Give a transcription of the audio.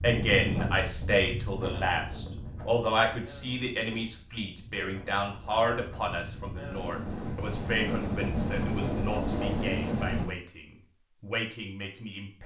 Again, I stayed till the last, although I could see the enemy's fleet bearing down hard upon us from the north. I was very convinced that it was not to be gained by waiting. Waiting makes me impatient